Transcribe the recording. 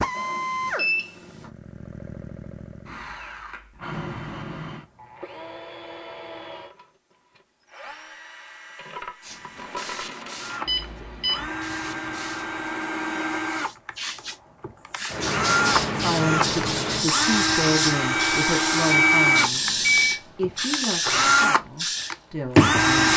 The sea sailed in with its low hum. If he left now, Darrell said no.